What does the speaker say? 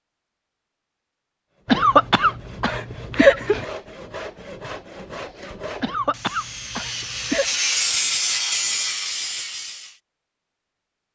(no speech)